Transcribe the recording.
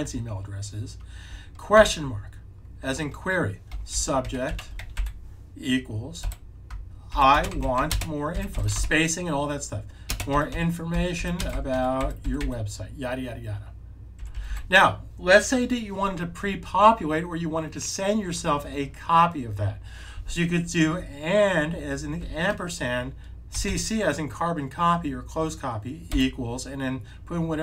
email address is, question mark, as in query, subject equals, I want more info, spacing and all that stuff. More information about your website, yada, yada, yada. Now, let's say that you wanted to pre-populate or you wanted to send yourself a copy of that. So you could do and as in the ampersand, CC as in carbon copy or close copy equals, and then put in whatever